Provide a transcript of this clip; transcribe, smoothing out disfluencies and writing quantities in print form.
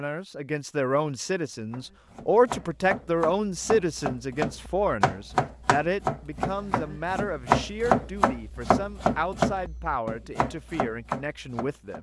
foreigners against their own citizens, or to protect their own citizens against foreigners, that it becomes a matter of sheer duty for some outside power to interfere in connection with them.